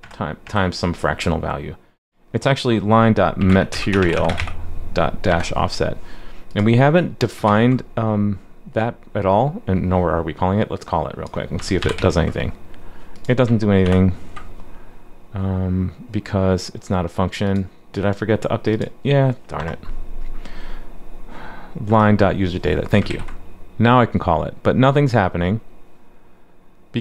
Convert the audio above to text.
times some fractional value. It's actually line.material.-offset. And we haven't defined that at all, and nor are we calling it. Let's call it real quick and see if it does anything. It doesn't do anything because it's not a function. Did I forget to update it? Yeah, darn it. Line.userData, thank you. Now I can call it, but nothing's happening.